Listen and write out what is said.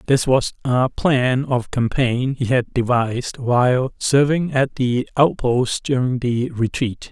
This was a plan of campaign he had devised while serving at the outpost during the retreat.